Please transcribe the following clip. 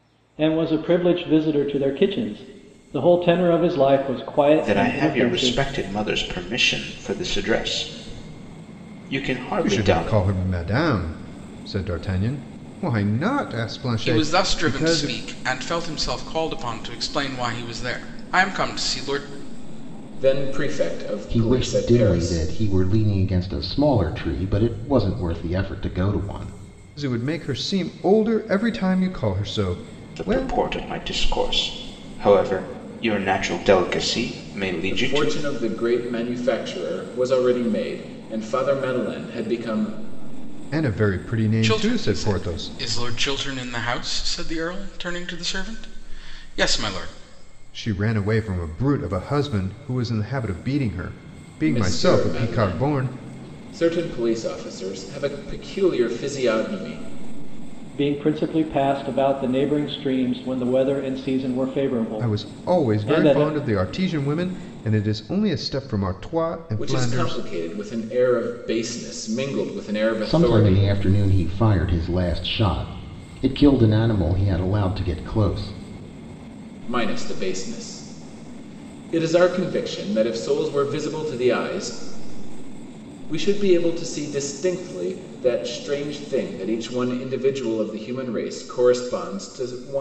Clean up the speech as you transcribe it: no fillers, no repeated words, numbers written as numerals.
and was a privileged visitor to their kitchens. The whole tenor of his life was quiet. That I have your respected mother's permission for this address. You can hardly doubt. You should not call her Madame, said D'Artagnan. Why not? Asked Planchet. He was thus driven to speak, and felt himself called upon to explain why he was there. I am come to see Lord... Then prefect of police. He wished dimly that he were leaning against a smaller tree, but it wasn't worth the effort to go to one. It would make her seem older every time you call her so. The purport of my discourse. However, your natural delicacy may lead you to... The fortune of the great manufacturer was already made, and Father Madeleine had become... And a very pretty name Chiltern, too, said Porthos. Is Lord Chiltern in the house? Said the Earl, turning to the servant. Yes, my lord. She ran away from a brute of a husband who was in the habit of beating her. Being myself a Picard born... Certain police officers have a peculiar physiognomy. Being principally passed about the neighboring streams when the weather and season were favorable. I was always very fond of the Artesian women, and it is only a step from Artois and Flanders. Which is complicated with an air of baseness mingled with an air of authority. Sometime in the afternoon he fired his last shot. It killed an animal he had allowed to get close. Minus the baseness. It is our conviction that if souls were visible to the eyes, we should be able to see distinctly that strange thing that each one individual of the human race corresponds to one